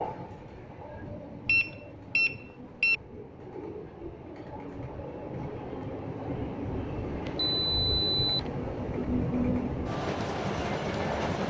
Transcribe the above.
(no speech)